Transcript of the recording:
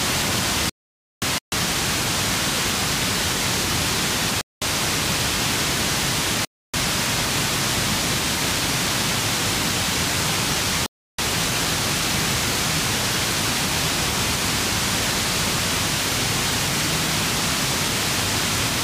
(no speech)